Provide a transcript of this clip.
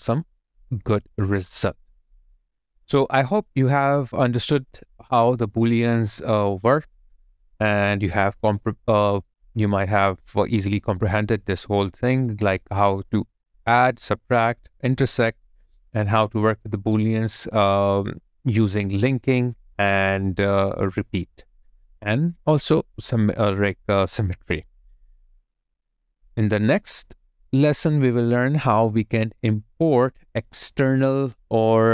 some good result. So I hope you have understood how the Booleans work, and you might have easily comprehended this whole thing, like how to add, subtract, intersect, and how to work with the Booleans using linking and repeat, and also some symmetry. In the next lesson, we will learn how we can import external or